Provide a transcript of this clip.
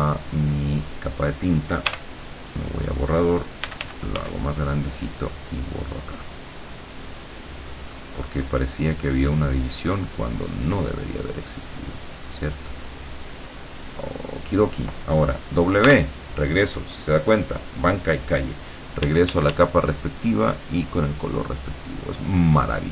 a mi capa de tinta, me voy a borrador, lo hago más grandecito y borro acá, porque parecía que había una división cuando no debería haber existido, ¿cierto? Okidoki. Ahora W, regreso, si se da cuenta, banca y calle, regreso a la capa respectiva y con el color respectivo. Es maravilloso.